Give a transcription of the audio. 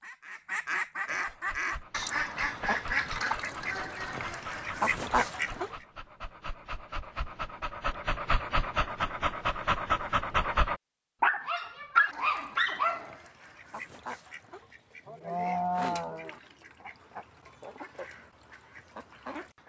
(no speech)